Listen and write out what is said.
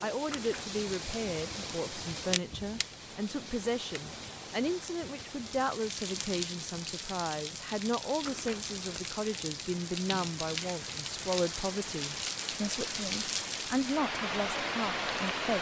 I ordered it to be repaired, bought some furniture, and took possession, an incident which would doubtless have occasioned some surprise, had not all the senses of the cottagers been benumbed by want and squalid poverty in Switzerland, and not have lost heart and faith